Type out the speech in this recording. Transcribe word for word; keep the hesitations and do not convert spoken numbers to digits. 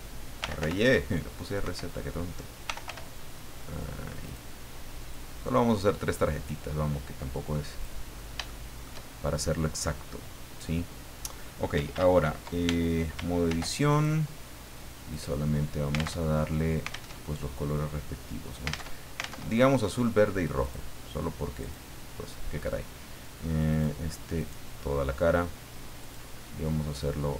R Y, puse R Z, qué tonto. Ahí. Solo vamos a hacer tres tarjetitas, vamos, que tampoco es para hacerlo exacto, ¿sí? Ok, ahora, eh, modo edición, y solamente vamos a darle pues los colores respectivos, ¿no? Digamos azul, verde y rojo, solo porque, pues, qué caray. Eh, este, toda la cara, y vamos a hacerlo